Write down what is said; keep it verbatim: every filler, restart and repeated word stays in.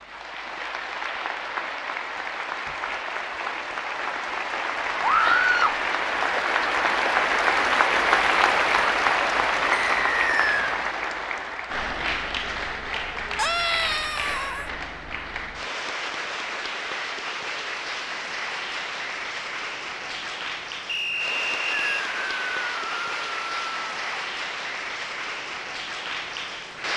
(no speech)